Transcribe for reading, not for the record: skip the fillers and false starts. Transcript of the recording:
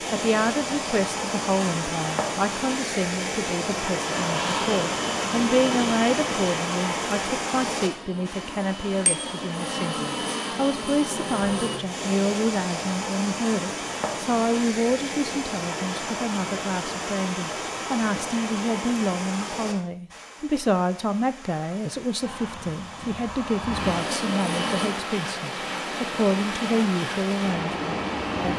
At the ardent request of the whole empire, I condescended to be the president of the court, and being arrayed accordingly, I took my seat beneath a canopy erected in the centre. I was pleased to find that Jack knew a good argument when he heard it, so I rewarded his intelligence with another glass of brandy, and asked him if he had been long in the colony. And besides, on that day, as it was the 15th, he had to give his wife some money for her expenses, according to their usual arrangement.